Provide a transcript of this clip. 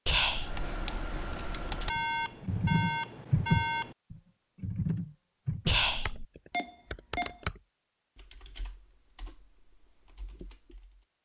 (no speech)